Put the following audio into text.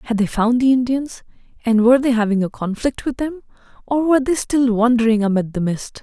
Had they found the Indians? And were they having a conflict with them? Or were they still wandering amid the mist?